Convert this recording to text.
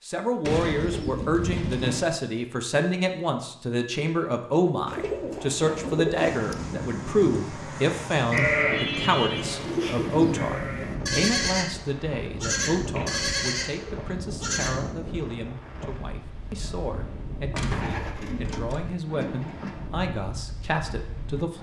Several warriors were urging the necessity for sending at once to the chamber of Omai to search for the dagger that would prove, if found, the cowardice of Otar. Came at last the day that Otar would take the Princess Tara of Helium to wife. A sword at 2 feet, and drawing his weapon, Aigos cast it to the floor.